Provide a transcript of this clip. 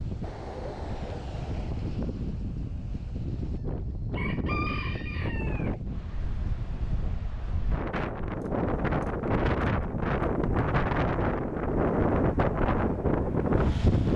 (no speech)